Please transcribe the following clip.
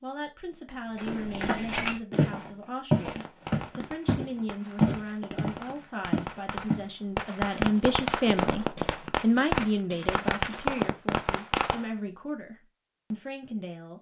While that principality remained in the hands of the House of Austria, the French dominions were surrounded on all sides by the possessions of that ambitious family, and might be invaded by superior forces from every quarter. In Frankendale,